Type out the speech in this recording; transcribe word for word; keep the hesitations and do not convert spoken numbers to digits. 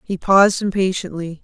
He paused impatiently,